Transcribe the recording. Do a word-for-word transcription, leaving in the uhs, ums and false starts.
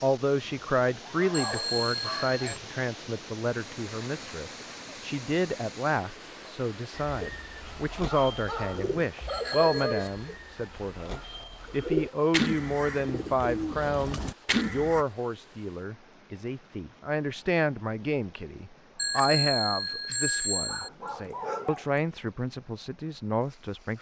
Although she cried freely before deciding to transmit the letter to her mistress, she did at last so decide, which was all D'Artagnan wished. "Well, madame," said Porthos, "if he owed you more than five crowns, your horse dealer is a thief." "I understand my game, Kitty. I have this one. Say, train through principal cities north to Springfield."